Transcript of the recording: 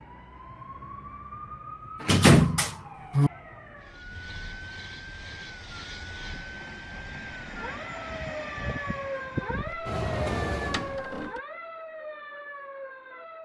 (no speech)